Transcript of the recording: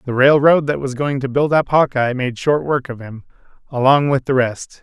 The railroad that was going to build up Hawkeye made short work of him, along with the rest.